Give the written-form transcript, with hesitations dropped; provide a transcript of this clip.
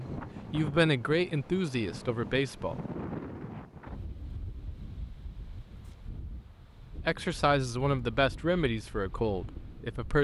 You've been a great enthusiast over baseball. Exercise is one of the best remedies for a cold. If a person